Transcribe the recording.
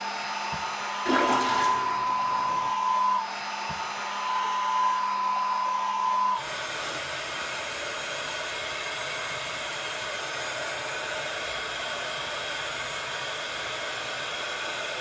(no speech)